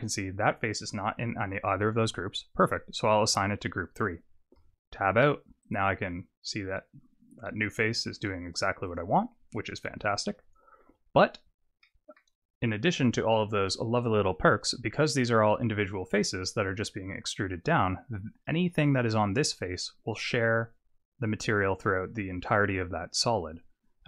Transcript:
can see that face is not in either of those groups. Perfect. So I'll assign it to group 3. Tab out. Now I can see that that new face is doing exactly what I want, which is fantastic. But in addition to all of those lovely little perks, because these are all individual faces that are just being extruded down, anything that is on this face will share the material throughout the entirety of that solid.